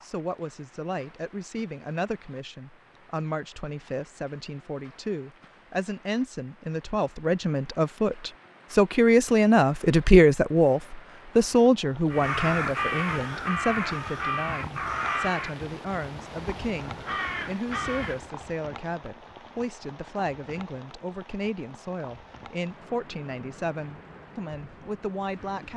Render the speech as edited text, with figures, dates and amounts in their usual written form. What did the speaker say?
So what was his delight at receiving another commission on March 25, 1742, as an ensign in the 12th Regiment of Foot. So curiously enough, it appears that Wolfe, the soldier who won Canada for England in 1759, sat under the arms of the King, in whose service the sailor Cabot hoisted the flag of England over Canadian soil in 1497. With the wide black